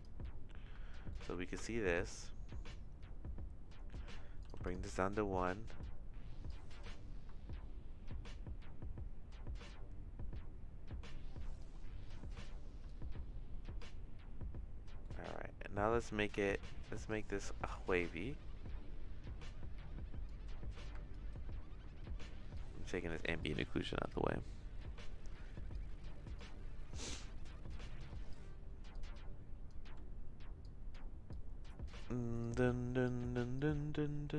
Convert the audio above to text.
So we can see this. We'll bring this down to 1. Alright, now let's make this wavy. I'm taking this ambient occlusion out of the way. Dun, dun, dun, dun, dun, dun.